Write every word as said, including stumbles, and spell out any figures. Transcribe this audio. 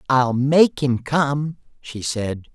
"I'll make him come," she said.